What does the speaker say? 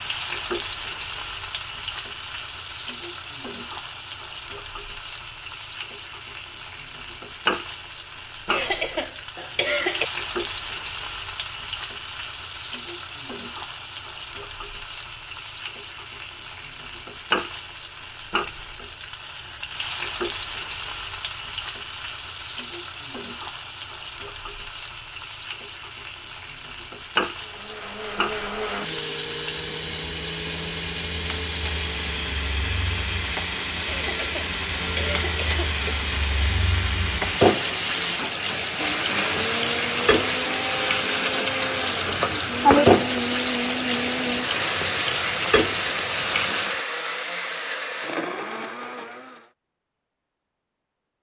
(no speech)